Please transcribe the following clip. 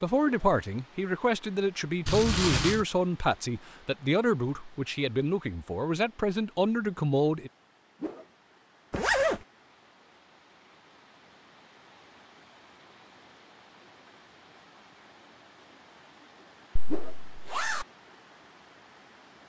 Before departing, he requested that it should be told to his dear son Patsy that the other boot, which he had been looking for, was at present under the commode.